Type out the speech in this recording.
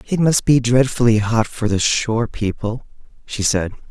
"It must be dreadfully hot for the shore people," she said.